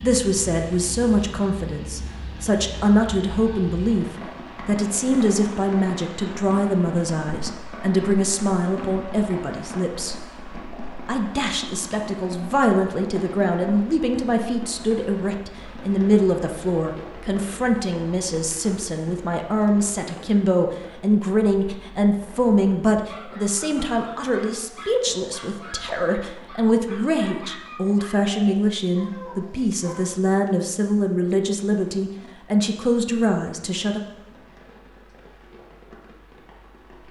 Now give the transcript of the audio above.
This was said with so much confidence, such unuttered hope and belief, that it seemed as if by magic to dry the mother's eyes and to bring a smile upon everybody's lips. I dashed the spectacles violently to the ground and, leaping to my feet, stood erect in the middle of the floor, confronting Mrs. Simpson with my arms set akimbo and grinning and foaming, but at the same time utterly speechless with terror and with rage. Old-fashioned English Inn, the peace of this land of civil and religious liberty, and she closed her eyes to shut up